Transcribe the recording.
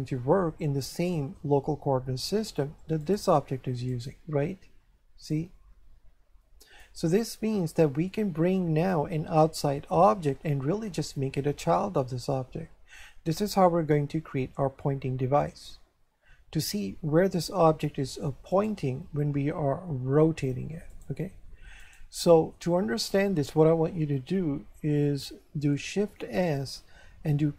to work in the same local coordinate system that this object is using, right? See? So this means that we can bring now an outside object and really just make it a child of this object. This is how we're going to create our pointing device. To see where this object is pointing when we are rotating it, okay? So to understand this, what I want you to do is do Shift S and do